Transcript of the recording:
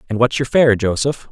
And what's your fare, Joseph?